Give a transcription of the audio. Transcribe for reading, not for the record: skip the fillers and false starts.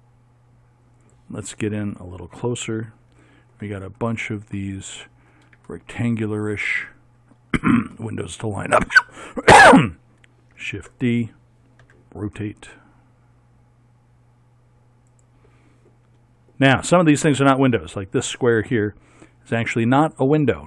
Let's get in a little closer. We got a bunch of these rectangular-ish windows to line up. Shift D, rotate. Now, some of these things are not windows. Like this square here is actually not a window.